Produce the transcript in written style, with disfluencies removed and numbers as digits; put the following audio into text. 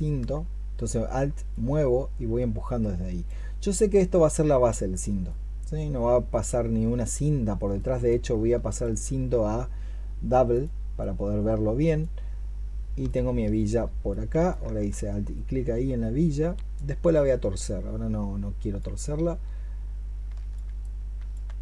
cinto. Entonces Alt muevo y voy empujando desde ahí. Yo sé que esto va a ser la base del cinto, ¿sí? No va a pasar ni una cinta por detrás. De hecho voy a pasar el cinto a double para poder verlo bien. Y tengo mi hebilla por acá. Ahora hice Alt y clic ahí en la hebilla. Después la voy a torcer. Ahora no quiero torcerla.